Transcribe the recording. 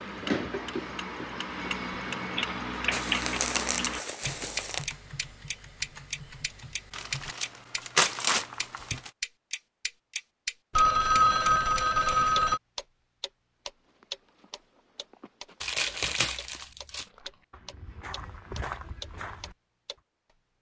(no speech)